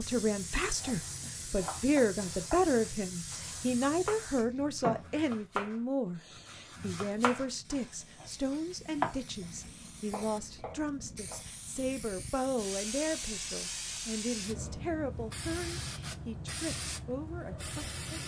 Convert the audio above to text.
Walter ran faster, but fear got the better of him. He neither heard nor saw anything more. He ran over sticks, stones, and ditches. He lost drumsticks, saber, bow, and air pistol, and in his terrible hurry he tripped over a truck.